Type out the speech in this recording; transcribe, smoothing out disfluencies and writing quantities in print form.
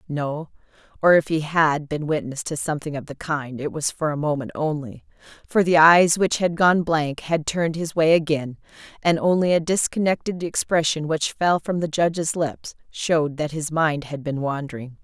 No, or if he had been witness to something of the kind, it was for a moment only, for the eyes which had gone blank had turned his way again, and only a disconnected expression which fell from the judge's lips showed that his mind had been wandering.